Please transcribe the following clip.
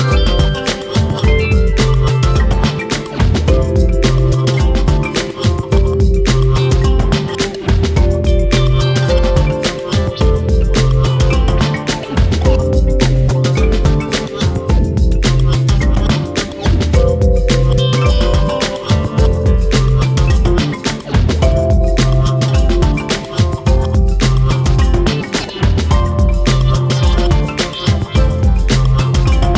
(no speech)